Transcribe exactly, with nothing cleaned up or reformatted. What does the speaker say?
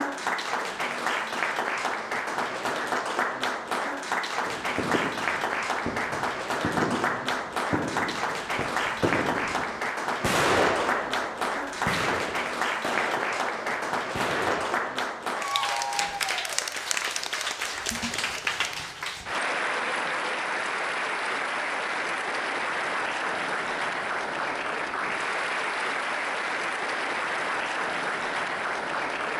(no speech)